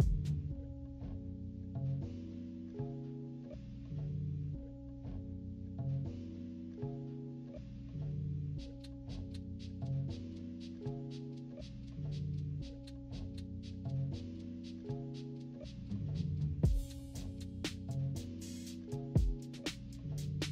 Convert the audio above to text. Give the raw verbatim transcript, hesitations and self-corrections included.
(no speech)